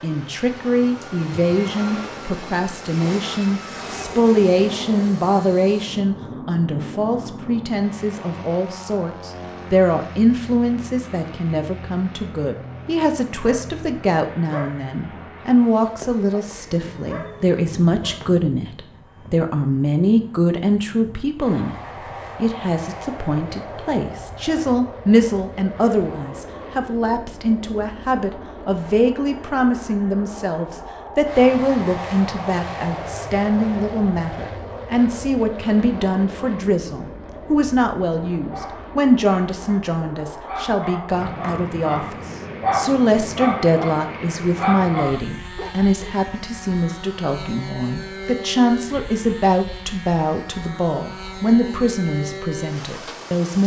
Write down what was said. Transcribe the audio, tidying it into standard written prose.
in trickery, evasion, procrastination, spoliation, botheration, under false pretenses of all sorts, there are influences that can never come to good. He has a twist of the gout now and then, and walks a little stiffly. There is much good in it. There are many good and true people in it. It has its appointed place. Chisel, Mizzle, and otherwise have lapsed into a habit of vaguely promising themselves that they will look into that outstanding little matter and see what can be done for Drizzle, who is not well used, when Jarndyce and Jarndyce shall be got out of the office. Sir Leicester Dedlock is with my lady, and is happy to see Mr. Tulkinghorn. The Chancellor is about to bow to the ball, when the prisoner is presented. There is